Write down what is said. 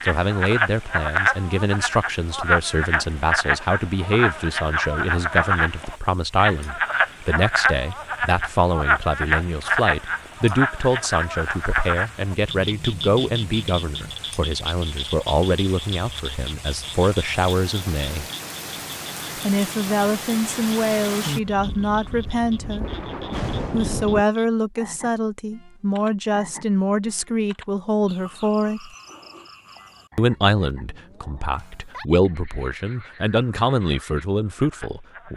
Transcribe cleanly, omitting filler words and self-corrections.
So having laid their plans and given instructions to their servants and vassals how to behave to Sancho in his government of the Promised Island, the next day, that following Clavileño's flight, the Duke told Sancho to prepare and get ready to go and be governor, for his islanders were already looking out for him as for the showers of May. And if of elephants and whales she doth not repent her, whosoever looketh subtlety, more just and more discreet, will hold her for it. To an island, compact, well-proportioned, and uncommonly fertile and fruitful,